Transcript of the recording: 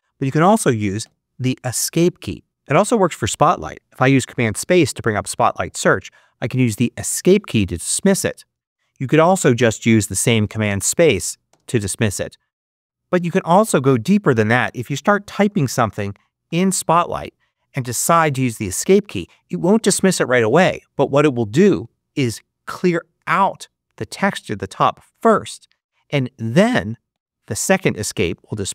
but you can also use the escape key. It also works for Spotlight. If I use Command Space to bring up Spotlight Search, I can use the escape key to dismiss it. You could also just use the same Command Space to dismiss it. But you can also go deeper than that. If you start typing something in Spotlight and decide to use the escape key, it won't dismiss it right away. But what it will do is clear out the text at the top first, and then the second escape will just